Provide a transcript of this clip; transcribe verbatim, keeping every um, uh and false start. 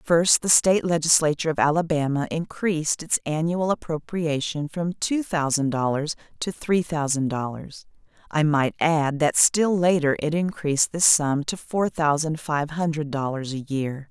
First, the state legislature of Alabama increased its annual appropriation from two thousand dollars to three thousand dollars. I might add that still later it increased this sum to four thousand five hundred dollars a year.